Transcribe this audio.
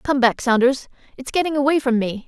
Come back, Saunders. It's getting away from me.